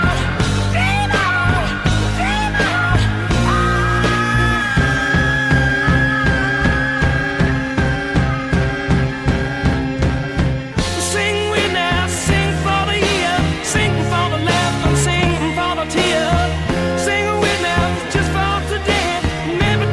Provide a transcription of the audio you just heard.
(no speech)